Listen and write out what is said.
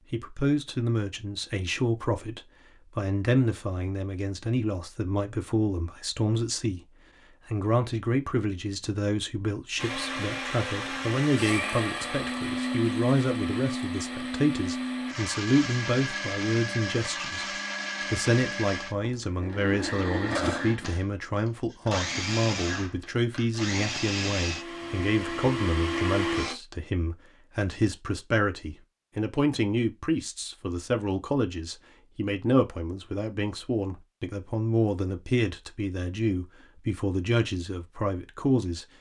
He proposed to the merchants a sure profit by indemnifying them against any loss that might befall them by storms at sea, and granted great privileges to those who built ships without traffic. But when they gave public spectacles, he would rise up with the rest of the spectators and salute them both by words and gestures. The Senate likewise, among various other honours, decreed for him a triumphal arch of marble with trophies in the Appian Way, and gave the cognomen of Germanicus to him and his prosperity. In appointing new priests for the several colleges, he made no appointments without being sworn, upon more than appeared to be their due, before the judges of private causes,